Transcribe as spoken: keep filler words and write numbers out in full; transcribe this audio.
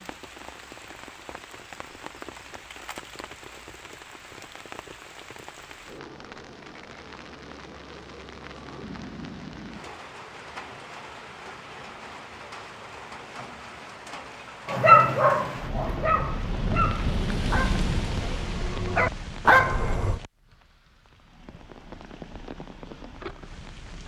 (no speech)